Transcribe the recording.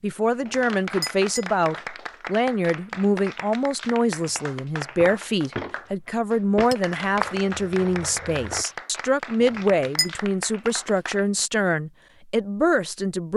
Before the German could face about, Lanyard, moving almost noiselessly in his bare feet, had covered more than half the intervening space. Struck midway between superstructure and stern, it burst into